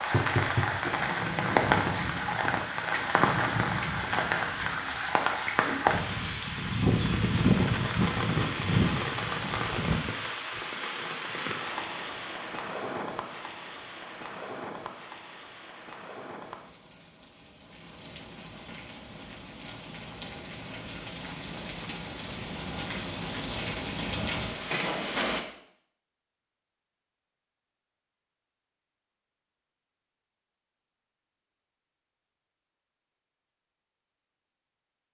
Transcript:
(no speech)